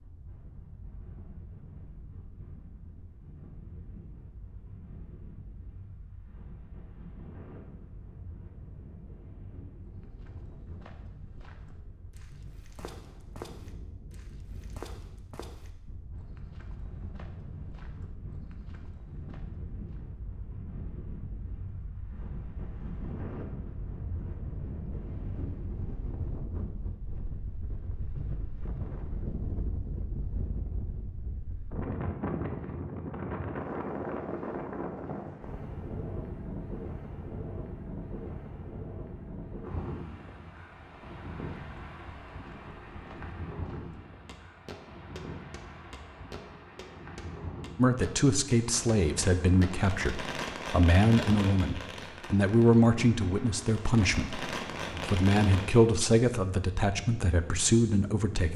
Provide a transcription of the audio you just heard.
That 2 escaped slaves had been recaptured, a man and a woman, and that we were marching to witness their punishment, for the man had killed Segeth of the detachment that had pursued and overtaken